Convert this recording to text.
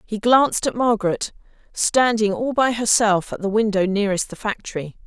He glanced at Margaret, standing all by herself at the window nearest the factory.